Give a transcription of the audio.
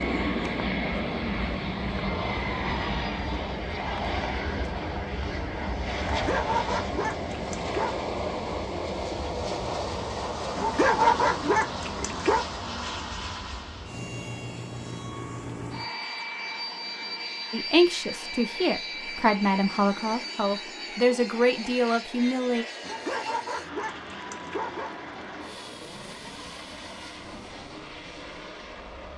Be anxious to hear, cried Madame Hollicroft. Oh, there's a great deal of humility.